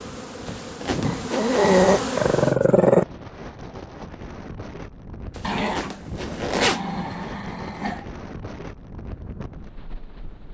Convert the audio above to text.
(no speech)